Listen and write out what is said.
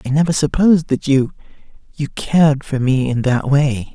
I never supposed that you cared for me in that way.